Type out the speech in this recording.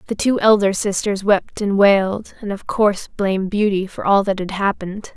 The two elder sisters wept and wailed, and of course blamed Beauty for all that had happened.